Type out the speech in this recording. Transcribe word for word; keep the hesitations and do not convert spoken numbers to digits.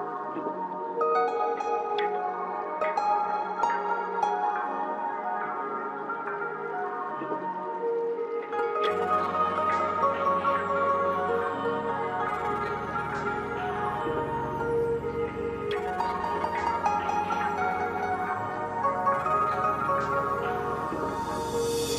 (no speech)